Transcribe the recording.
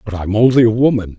But I'm only a woman.